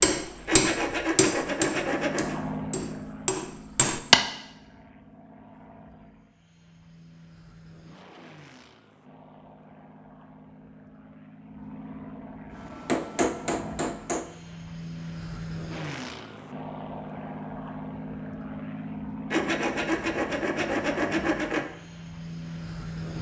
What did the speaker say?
(no speech)